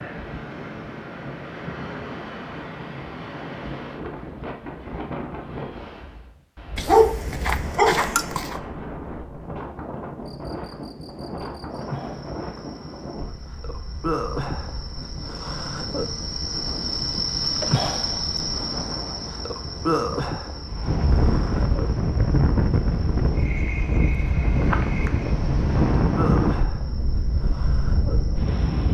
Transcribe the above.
(no speech)